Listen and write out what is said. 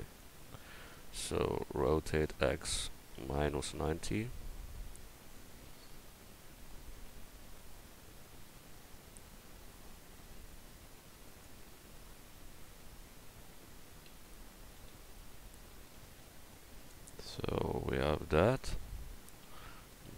So rotate x minus 90. So we have that.